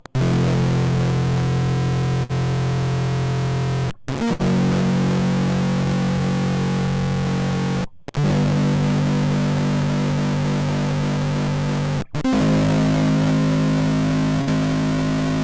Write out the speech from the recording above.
(no speech)